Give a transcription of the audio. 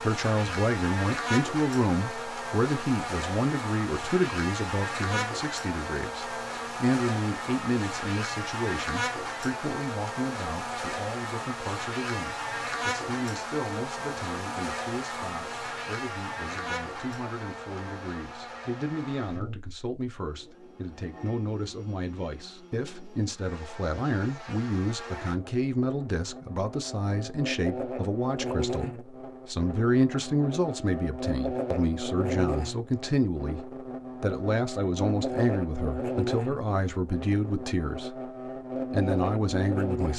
Sir Charles Blagden went into a room where the heat was 1 degree or 2 degrees above 260 degrees, and remained 8 minutes in this situation, frequently walking about to all the different parts of the room, but standing still most of the time in the coolest spot where the heat was above 240 degrees. He did me the honor to consult me first, and to take no notice of my advice. If, instead of a flat iron, we use a concave metal disc about the size and shape of a watch crystal, some very interesting results may be obtained. Told me Sir John so continually that at last I was almost angry with her, until her eyes were bedewed with tears, and then I was angry with myself.